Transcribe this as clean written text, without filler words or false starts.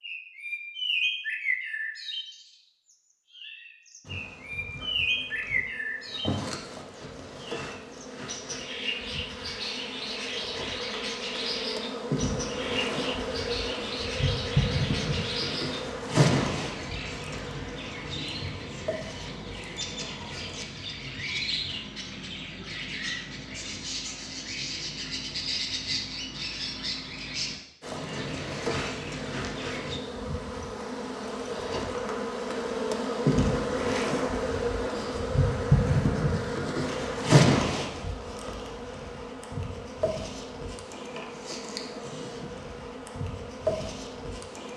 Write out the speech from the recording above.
(no speech)